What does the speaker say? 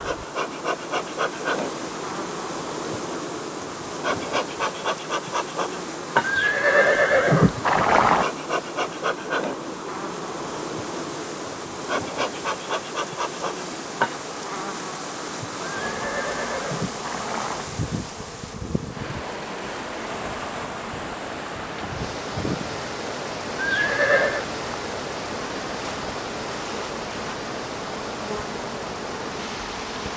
(no speech)